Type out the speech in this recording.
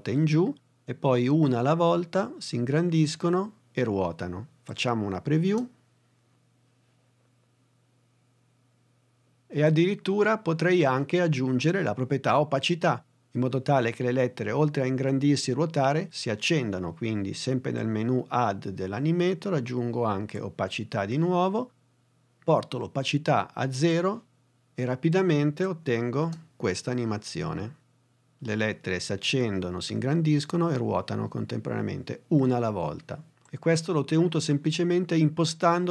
in giù e poi una alla volta si ingrandiscono e ruotano. Facciamo una preview. E addirittura potrei anche aggiungere la proprietà opacità, in modo tale che le lettere, oltre a ingrandirsi e ruotare, si accendano. Quindi sempre nel menu Add dell'Animator aggiungo anche opacità di nuovo, porto l'opacità a 0 e rapidamente ottengo questa animazione. Le lettere si accendono, si ingrandiscono e ruotano contemporaneamente, una alla volta. E questo l'ho ottenuto semplicemente impostando